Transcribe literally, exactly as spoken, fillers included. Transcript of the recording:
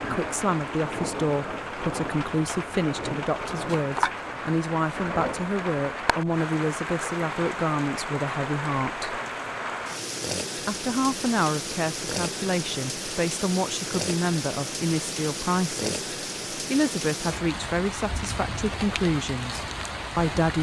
A quick slam of the office door put a conclusive finish to the doctor's words, and his wife went back to her work on one of Elizabeth's elaborate garments with a heavy heart. After half an hour of careful calculation, based on what she could remember of Innisfil prices, Elizabeth had reached very satisfactory conclusions. By Daddy